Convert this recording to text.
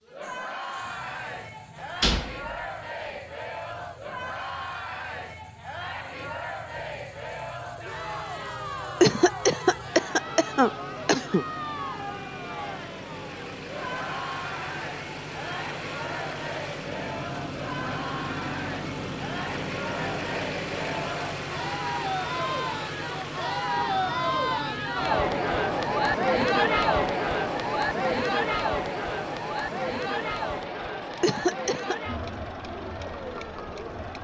(no speech)